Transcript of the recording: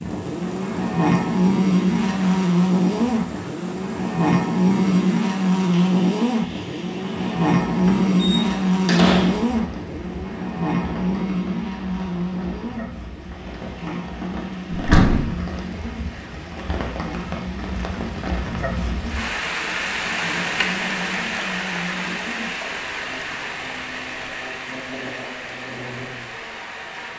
(no speech)